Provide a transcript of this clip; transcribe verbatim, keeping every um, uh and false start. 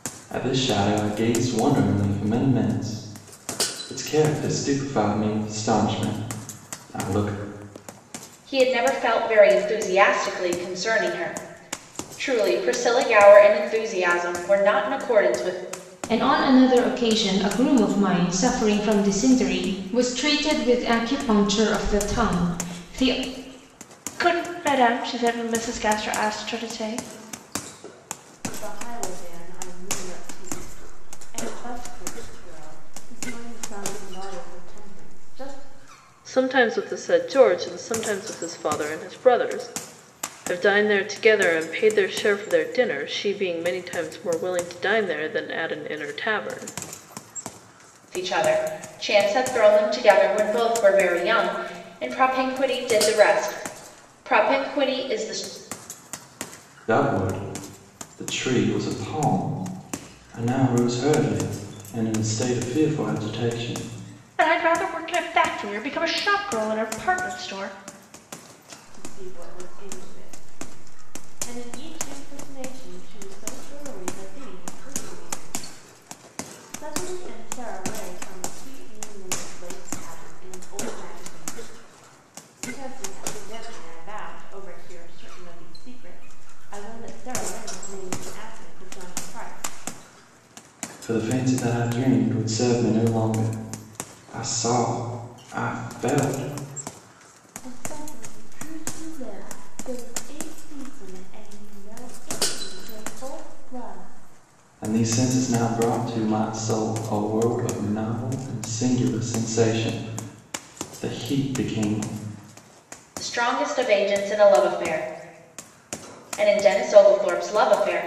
At this shadow I gazed wonderingly for many minutes. Its character stupefied me with astonishment. I looked. He had never felt very enthusiastically concerning her. Truly, Priscilla Gower and enthusiasm were not in accordance with. And on another occasion, a groom of mine, suffering from dysentery, was treated with acupuncture of the tongue. The Couldn't Madame, she said when Missus Gaster asked her to say. Sometimes with the said George, and sometimes with his father and his brothers, have dined there together and paid their share for their dinner, she being many times more willing to dine there than at an inn or tavern. Each other. Chance had thrown them together when both were very young, and propinquity did the rest. Propinquity is the... That word. The tree was a palm. I now rose hurriedly, and in a state of fearful agitation. And I'd rather work in a factory or become a shop girl in an apartment store. To see what was into it. And in each impersonation she was so thoroughly the thing impersonated. Suddenly and Sarah raised on the sweet evening lace pattern in an old magazine. Because we evidently and about to overhear certain of these secrets, I learned that Sarah Raymond's name was asking for John Price. For the fancy that I dreamed would serve me no longer. I saw, I felt. And suddenly, true to live, there was eight seasons and you know instantly came full blood. And these senses now brought to my soul a world of novel and singular sensation. The heat became the strongest of agents in a love affair. And in Dennis Oglethorpe's love affair,